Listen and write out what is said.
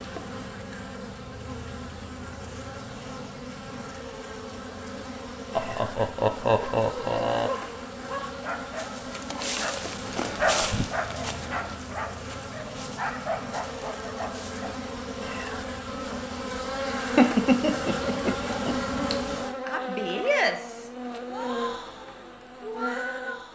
Are various. Wow.